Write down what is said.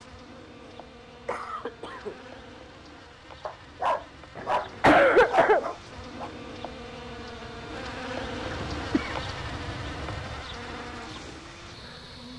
(no speech)